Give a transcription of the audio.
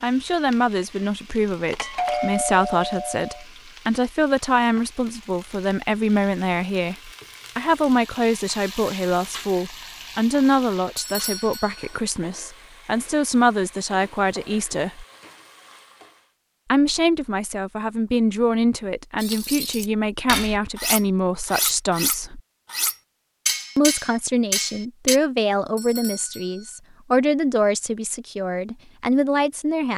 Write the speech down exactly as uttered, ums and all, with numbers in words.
"I'm sure their mothers would not approve of it," Miss Southard had said, "and I feel that I am responsible for them every moment they are here. I have all my clothes that I bought here last fall, and another lot that I bought back at Christmas, and still some others that I acquired at Easter. I'm ashamed of myself for having been drawn into it, and in future you may count me out of any more such stunts." Mo's consternation threw a veil over the mysteries, ordered the doors to be secured, and with lights in their hands,